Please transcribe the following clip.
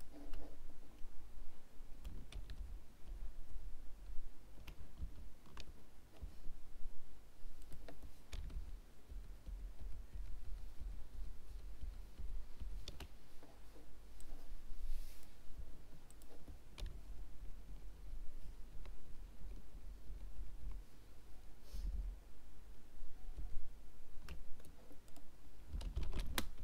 (no speech)